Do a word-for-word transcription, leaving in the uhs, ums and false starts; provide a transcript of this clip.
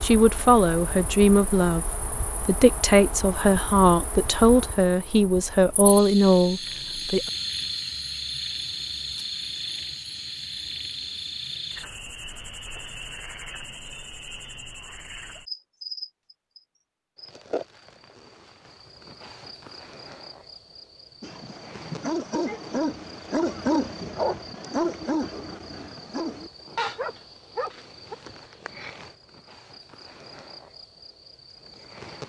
She would follow her dream of love, the dictates of her heart that told her he was her all in all, the